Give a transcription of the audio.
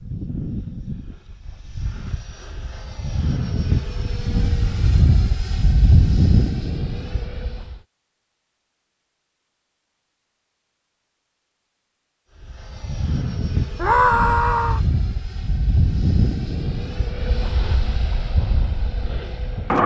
(no speech)